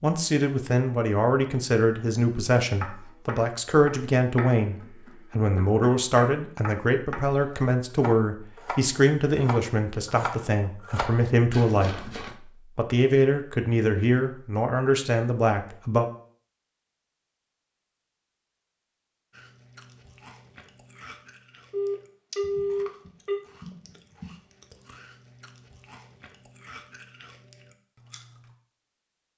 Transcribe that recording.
Once seated within what he already considered his new possession, the black's courage began to wane, and when the motor was started and the great propeller commenced to whir, he screamed to the Englishman to stop the thing and permit him to alight. But the aviator could neither hear nor understand the black above.